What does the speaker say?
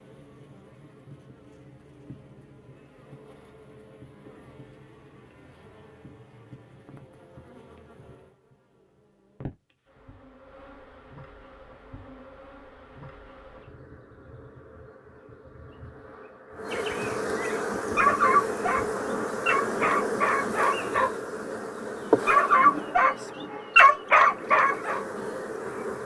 (no speech)